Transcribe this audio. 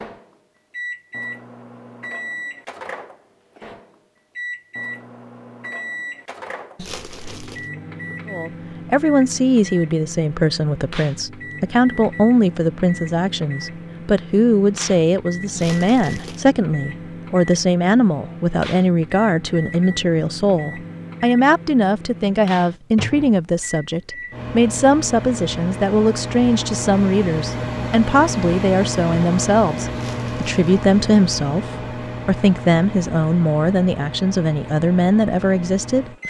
Everyone sees he would be the same person with the prince, accountable only for the prince's actions. But who would say it was the same man, secondly, or the same animal, without any regard to an immaterial soul? I am apt enough to think I have, in treating of this subject, made some suppositions that will look strange to some readers, and possibly they are so in themselves. Attribute them to himself, or think them his own more than the actions of any other men that ever existed?